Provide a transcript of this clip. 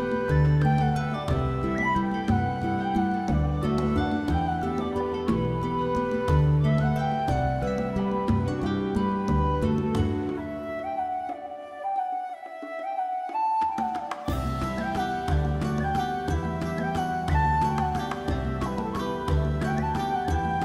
(no speech)